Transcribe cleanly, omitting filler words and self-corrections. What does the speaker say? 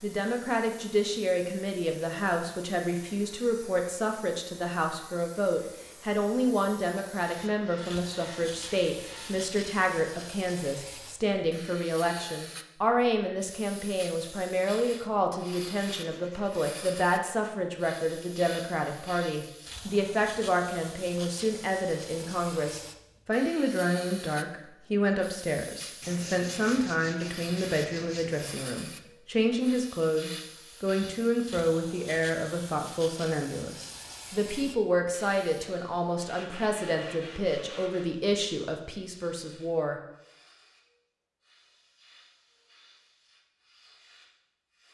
The Democratic Judiciary Committee of the House, which had refused to report suffrage to the House for a vote, had only one Democratic member from a suffrage state, Mr. Taggart of Kansas, standing for re-election. Our aim in this campaign was primarily a call to the attention of the public the bad suffrage record of the Democratic Party. The effect of our campaign was soon evident in Congress. Finding the drawing room dark, he went upstairs and spent some time between the bedroom and the dressing room, changing his clothes, going to and fro with the air of a thoughtful somnambulist. The people were excited to an almost unprecedented pitch over the issue of peace versus war.